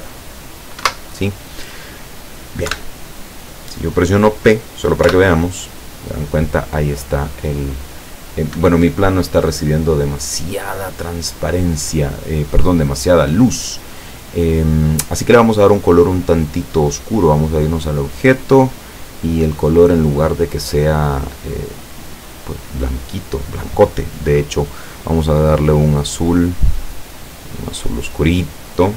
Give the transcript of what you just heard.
¿sí? Bien, si yo presiono P, solo para que veamos, se dan cuenta, ahí está bueno, mi plano está recibiendo demasiada transparencia, demasiada luz, así que le vamos a dar un color un tantito oscuro. Vamos a irnos al objeto y el color, en lugar de que sea pues blanquito, blancote, de hecho vamos a darle un azul oscurito,